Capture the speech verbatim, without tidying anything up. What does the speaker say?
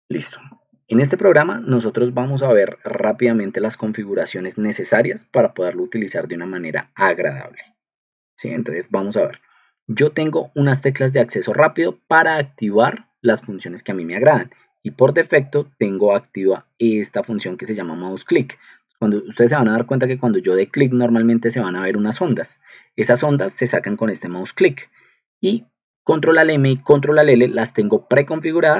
Listo. En este programa nosotros vamos a ver rápidamente las configuraciones necesarias para poderlo utilizar de una manera agradable. ¿Sí? Entonces vamos a ver. Yo tengo unas teclas de acceso rápido para activar las funciones que a mí me agradan. Y por defecto tengo activa esta función que se llama mouse click. Cuando ustedes se van a dar cuenta que cuando yo dé clic normalmente se van a ver unas ondas. Esas ondas se sacan con este mouse click. Y control L M y control L las tengo preconfiguradas